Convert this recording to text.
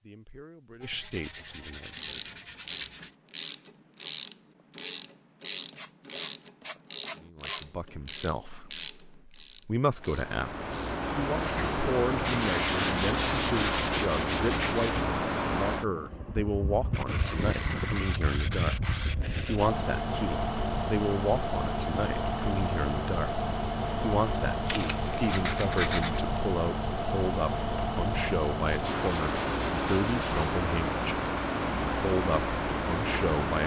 The Imperial British States, Stephen answered. Looking like the buck himself. We must go to Athens. He watched her pour into the measure and then into the jug rich white wine, not her. They will walk on it tonight. Can we hear in the dark? He wants that too. They will walk on it tonight. Can we hear in the dark? He wants that too. Stephen suffered him to pull out, hold up, on show by its corner, a dirty crumpled handkerchief. Hold up, on show by